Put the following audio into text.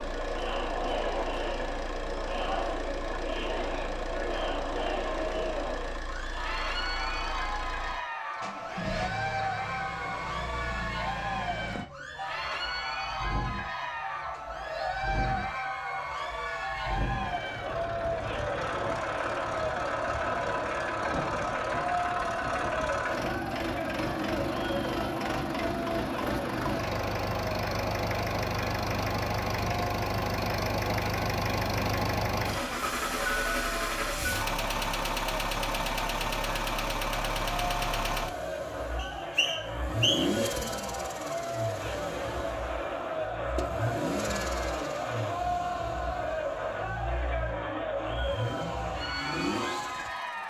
(no speech)